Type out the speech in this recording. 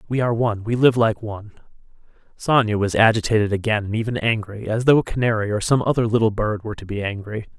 We are one. We live like one." Sonia was agitated again and even angry, as though a canary or some other little bird were to be angry.